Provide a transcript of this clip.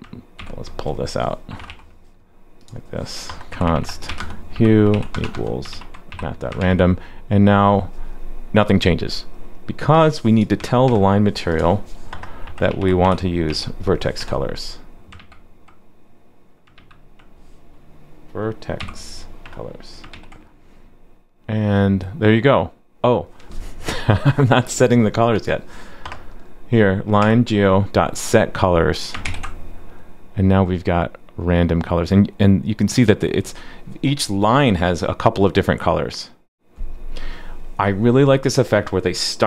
let's pull this out like this. Const hue equals math.random, and now nothing changes because we need to tell the line material that we want to use vertex colors. Vertex colors. And there you go. Oh, I'm not setting the colors yet. Here, line geo.set colors. And now we've got random colors. And you can see that each line has a couple of different colors. I really like this effect where they start